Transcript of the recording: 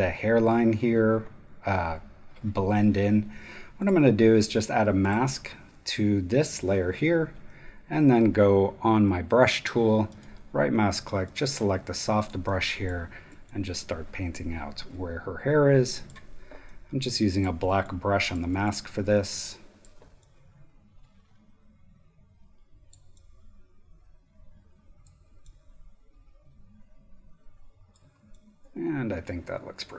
the hairline here blend in. What I'm going to do is just add a mask to this layer here, and then go on my brush tool, right mouse click, just select the soft brush here, and just start painting out where her hair is. I'm just using a black brush on the mask for this. And I think that looks pretty